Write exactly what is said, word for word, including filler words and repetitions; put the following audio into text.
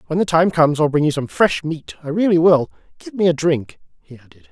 When the time comes, I'll bring you some fresh meat. I really will. Give me a drink," he added.